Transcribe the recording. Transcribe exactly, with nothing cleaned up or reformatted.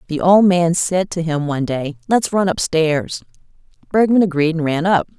The old man said to him one day, "Let's run upstairs." Bergman agreed and ran up.